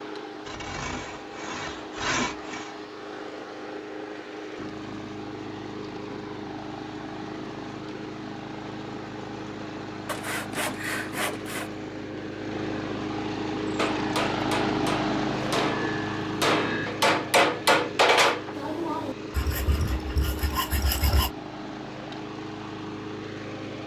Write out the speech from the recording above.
(no speech)